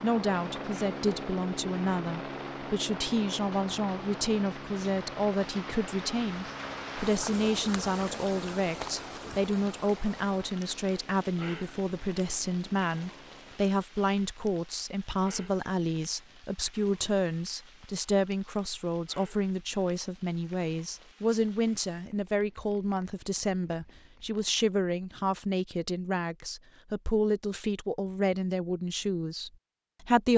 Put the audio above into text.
No doubt Cosette did belong to another, but should he, Jean Valjean, retain of Cosette all that he could retain? Predestinations are not all direct, they do not open out in a straight avenue before the predestined man, they have blind courts, impassable alleys, obscure turns, disturbing crossroads offering the choice of many ways. It was in winter, in the very cold month of December. She was shivering, half naked, in rags; her poor little feet were all red in their wooden shoes. Had the